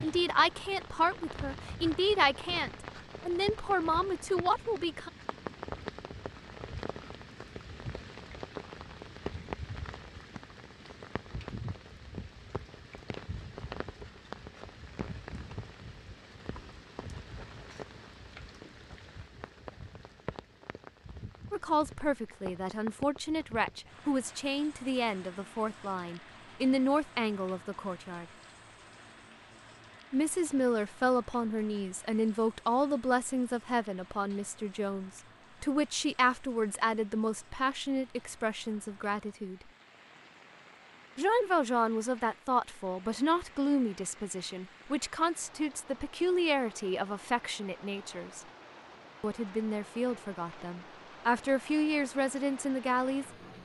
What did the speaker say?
Indeed, I can't part with her. Indeed, I can't. And then poor Mama too, what will become? Recalls perfectly that unfortunate wretch who was chained to the end of the 4th line in the north angle of the courtyard. Mrs. Miller fell upon her knees and invoked all the blessings of heaven upon Mr. Jones, to which she afterwards added the most passionate expressions of gratitude. Jean Valjean was of that thoughtful but not gloomy disposition which constitutes the peculiarity of affectionate natures. What had been their field forgot them. After a few years' residence in the galleys,